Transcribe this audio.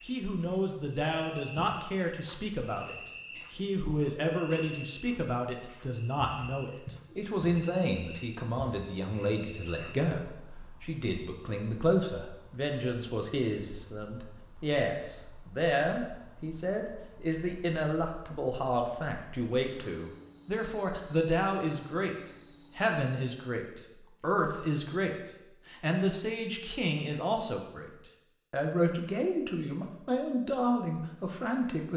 He who knows the Tao does not care to speak about it. He who is ever ready to speak about it does not know it. It was in vain that he commanded the young lady to let go. She did but cling the closer. Vengeance was his, and yes, there, he said, is the ineluctable hard fact you wake to. Therefore, the Tao is great, heaven is great, earth is great, and the sage king is also great. I wrote again to you, my own darling, a frantic